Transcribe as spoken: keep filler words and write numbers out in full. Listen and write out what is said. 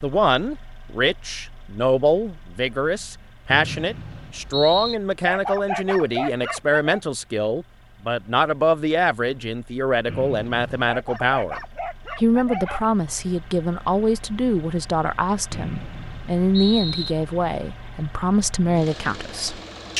The one, rich, noble, vigorous, passionate, strong in mechanical ingenuity and experimental skill, but not above the average in theoretical and mathematical power. He remembered the promise he had given always to do what his daughter asked him, and in the end he gave way and promised to marry the Countess.